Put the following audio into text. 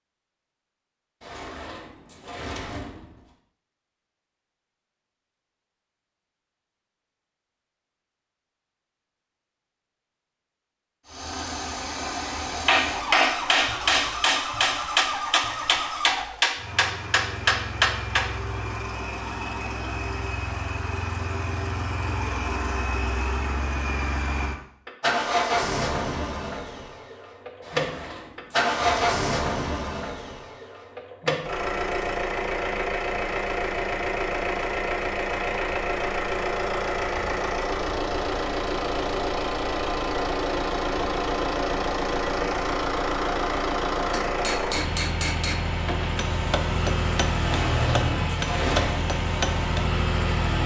(no speech)